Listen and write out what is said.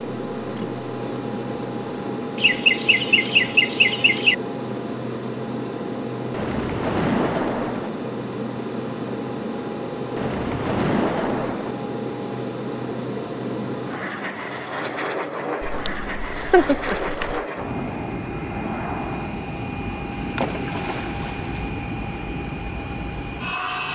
(no speech)